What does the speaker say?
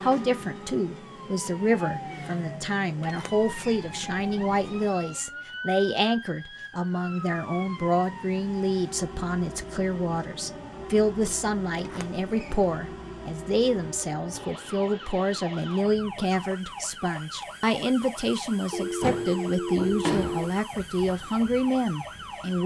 How different, too, was the river from the time when a whole fleet of shining white lilies lay anchored among their own broad green leaves upon its clear waters, filled with sunlight in every pore, as they themselves would fill the pores of a million-cavered sponge. My invitation was accepted with the usual alacrity of hungry men,